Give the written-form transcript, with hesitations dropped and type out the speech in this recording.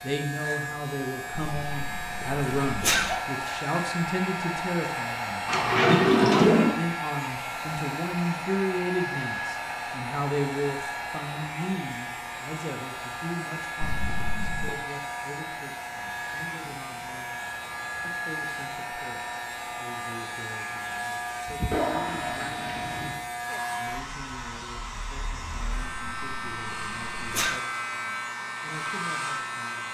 They know how they will come on at a run, with shouts intended to terrify them, into one infuriated dance, and how they will find means, as ever, to do much harm to still just overtake them, anger in our hearts, let's go to sense of courage. So the and I could not have